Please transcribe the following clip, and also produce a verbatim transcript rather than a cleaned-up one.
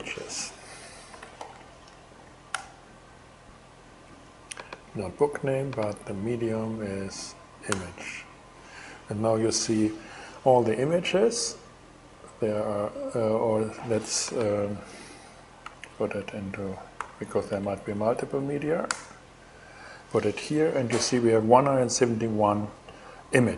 Cheers. Not book name, but the medium is image. And now you see all the images. There are, uh, or let's um, put it into, because there might be multiple media. Put it here, and you see we have one hundred seventy-one images.